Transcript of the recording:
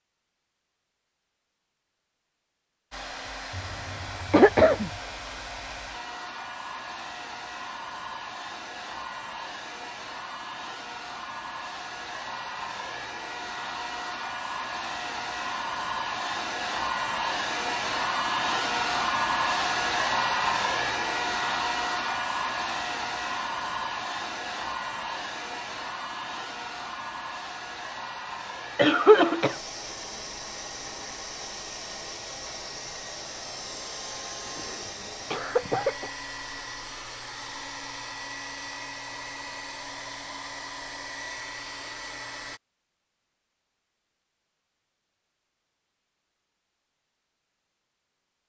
(no speech)